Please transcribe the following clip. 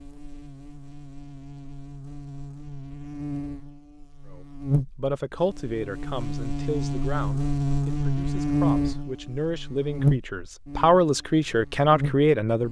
But if a cultivator comes and tills the ground, it produces crops which nourish living creatures. A powerless creature cannot create another